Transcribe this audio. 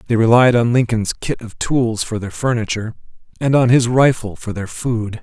They relied on Lincoln's kit of tools for their furniture, and on his rifle for their food.